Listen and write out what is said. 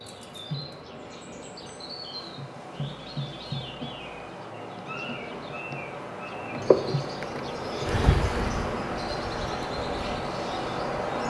(no speech)